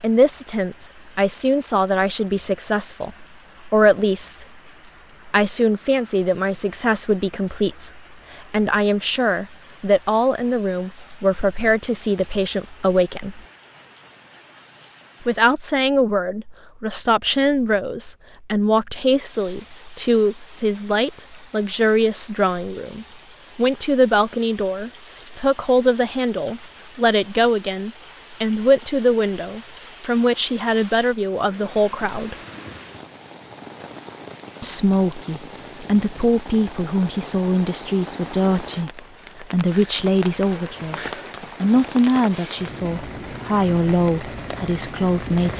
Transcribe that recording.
In this attempt, I soon saw that I should be successful, or at least, I soon fancied that my success would be complete, and I am sure that all in the room were prepared to see the patient awaken. Without saying a word, Rostopchín rose and walked hastily to his light, luxurious drawing-room, went to the balcony door, took hold of the handle, let it go again, and went to the window, from which he had a better view of the whole crowd. Smoky, and the poor people whom he saw in the streets were dirty, and the rich ladies overdressed, and not a man that she saw, high or low, had his clothes made